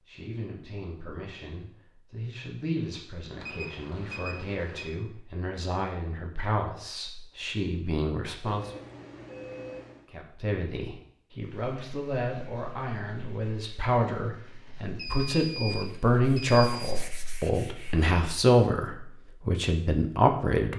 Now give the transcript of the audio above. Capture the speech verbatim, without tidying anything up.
She even obtained permission that he should leave his prison occasionally for a day or two and reside in her palace, she being responsible for captivity. He rubs the lead or iron with his powder and puts it over burning charcoal, gold and half silver, which had been operated